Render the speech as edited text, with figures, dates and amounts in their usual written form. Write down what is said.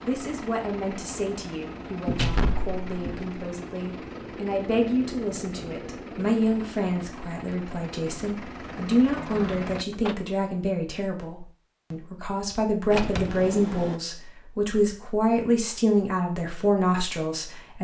"This is what I meant to say to you," he went on, coldly and composedly, "and I beg you to listen to it." "My young friends," quietly replied Jason, "I do not wonder that you think the Dragonberry terrible, were caused by the breath of the brazen bulls, which was quietly stealing out of their 4 nostrils